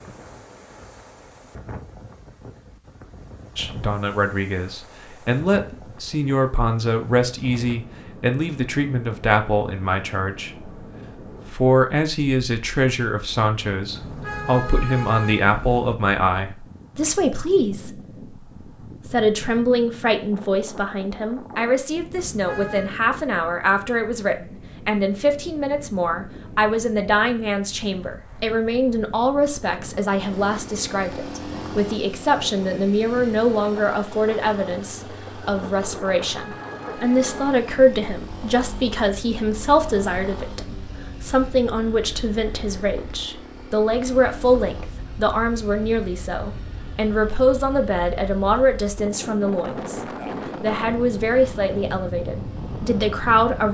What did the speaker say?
Donna Rodriguez, and let Señor Panza rest easy and leave the treatment of Dapple in my charge. For as he is a treasure of Sancho's, I'll put him on the apple of my eye." "This way, please," said a trembling, frightened voice behind him. I received this note within half an hour after it was written, and in 15 minutes more I was in the dying man's chamber. It remained in all respects as I have last described it, with the exception that the mirror no longer afforded evidence of respiration. And this thought occurred to him just because he himself desired a victim, something on which to vent his rage. The legs were at full length, the arms were nearly so, and reposed on the bed at a moderate distance from the loins. The head was very slightly elevated. Did the crowd